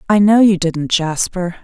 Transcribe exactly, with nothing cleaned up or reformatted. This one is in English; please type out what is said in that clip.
I know you didn't, Jasper.